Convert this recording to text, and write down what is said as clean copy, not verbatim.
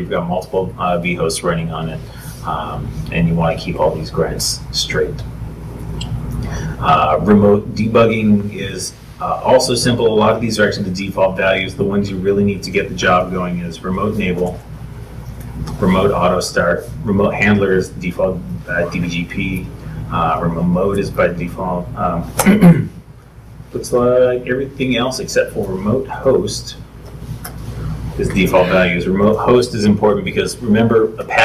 You've got multiple vHosts running on it, and you want to keep all these grants straight. Remote debugging is also simple. A lot of these are actually the default values. The ones you really need to get the job going is remote enable, remote auto start, remote handler is default DBGP, remote mode is by default. Looks like everything else except for remote host is default values. Remote host is important because remember, a